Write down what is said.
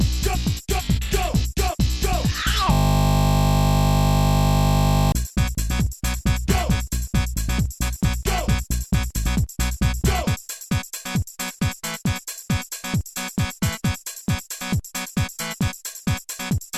(no speech)